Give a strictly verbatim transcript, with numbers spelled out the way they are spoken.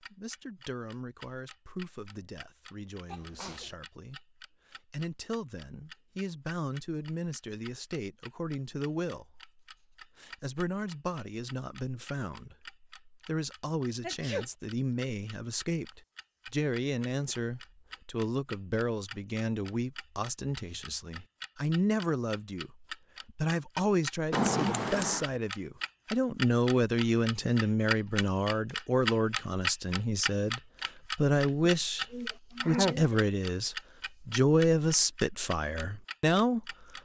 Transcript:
Mister Durham requires proof of the death," rejoined Lucy sharply, "and until then he is bound to administer the estate according to the will. As Bernard's body has not been found, there is always a chance that he may have escaped." Jerry, in answer to a look of Beryl's, began to weep ostentatiously. "I never loved you, but I have always tried to see the best side of you. I don't know whether you intend to marry Bernard or Lord Conniston," he said, "but I wish, whichever it is, joy of a spitfire. Now,